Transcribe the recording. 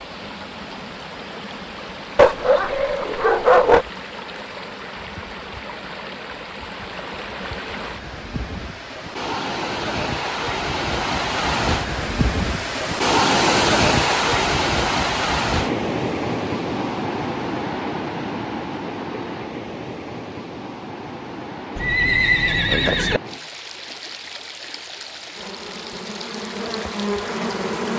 That's